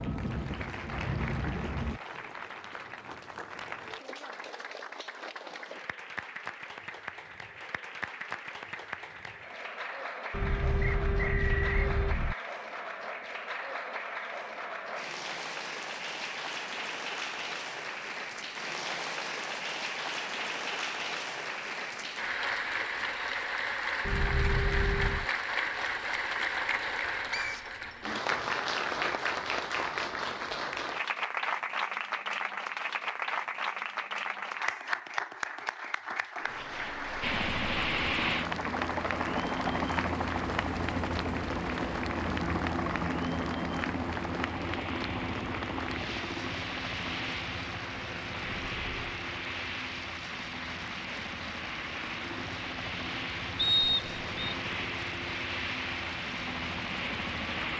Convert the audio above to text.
(no speech)